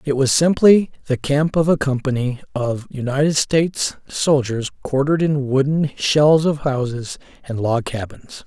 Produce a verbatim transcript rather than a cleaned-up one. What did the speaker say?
It was simply the camp of a company of United States soldiers quartered in wooden shells of houses and log cabins.